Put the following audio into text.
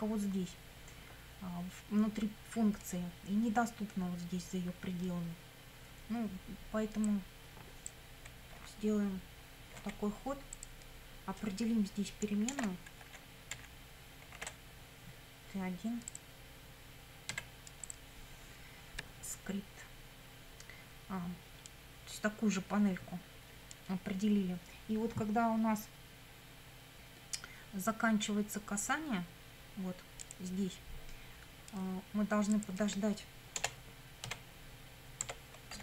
вот здесь, внутри функции, и недоступна вот здесь за ее пределами. Ну, поэтому сделаем такой ход, определим здесь переменную T1 скрипт. То есть такую же панельку определили. И вот когда у нас заканчивается касание, вот здесь, мы должны подождать